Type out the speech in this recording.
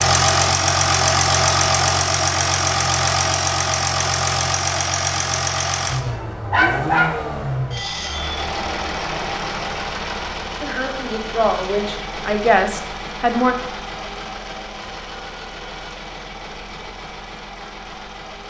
An earthy withdrawal, which, I guessed, had more